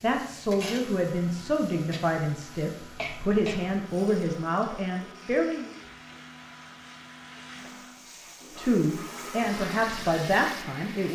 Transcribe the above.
That soldier, who had been so dignified and stiff, put his hand over his mouth and fairly and perhaps by that time it